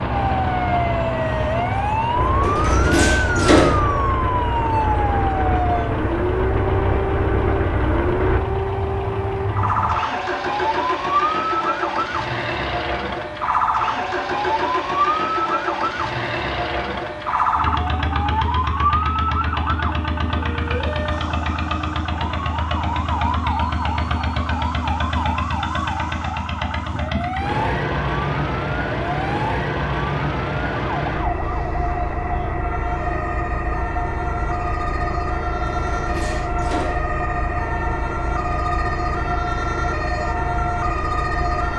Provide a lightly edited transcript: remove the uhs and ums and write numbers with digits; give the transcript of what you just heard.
(no speech)